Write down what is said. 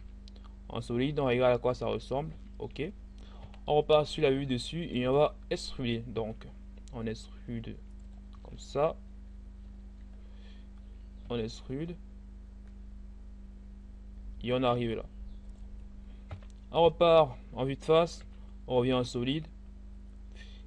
en solide, on va regarder à quoi ça ressemble. Ok, on repart sur la vue dessus et on va extruder. Donc on extrude comme ça, on extrude et on arrive là. On repart en vue de face, on revient en solide